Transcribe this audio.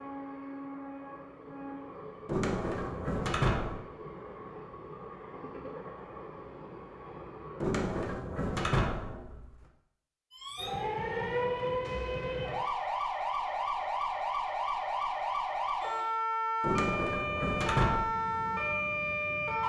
(no speech)